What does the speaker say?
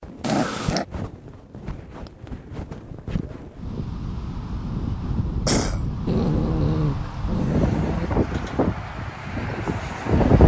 (no speech)